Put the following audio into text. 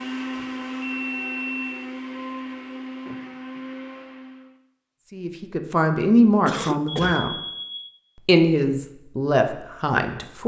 See if he could find any marks on the ground in his left hind foot.